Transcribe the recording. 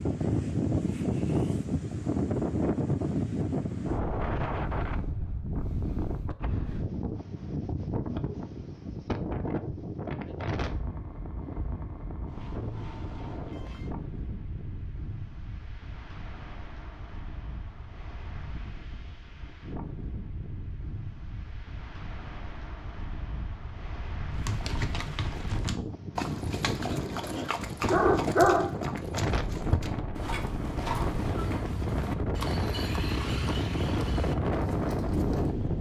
(no speech)